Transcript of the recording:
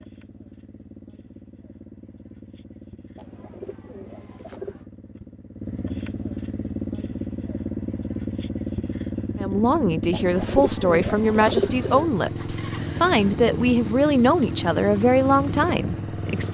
I am longing to hear the full story from your Majesty's own lips. Find that we have really known each other a very long time.